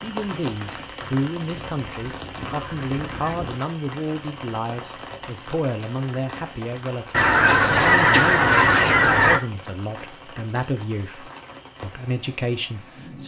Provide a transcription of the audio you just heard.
Even these, who in this country often lead hard and unrewarded lives of toil among their happier relatives, find nowhere a pleasanter lot than that of youth, and education,